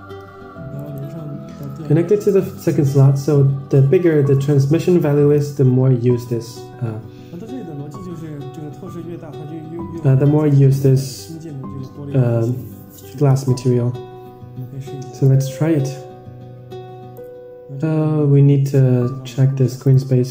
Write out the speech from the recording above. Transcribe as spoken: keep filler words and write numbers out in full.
Connected to the second slot, so the bigger the transmission value is, the more you use this. Uh, uh, the more you use this uh, glass material. So let's try it. Uh, we need to check the screen space.